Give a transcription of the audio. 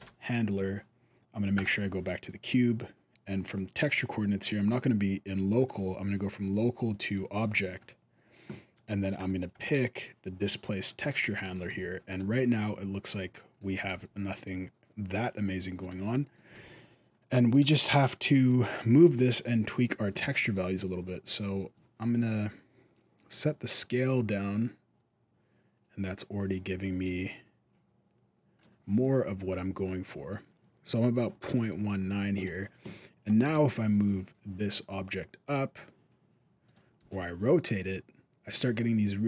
handler, I'm going to make sure I go back to the cube. And from texture coordinates here, I'm not going to be in local. I'm going to go from local to object. And then I'm going to pick the displaced texture handler here. And right now it looks like we have nothing that amazing going on. And we just have to move this and tweak our texture values a little bit. So I'm going to set the scale down, and that's already giving me more of what I'm going for. So I'm about 0.19 here. And now if I move this object up or I rotate it, I start getting these